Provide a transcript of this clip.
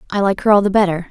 I like her all the better.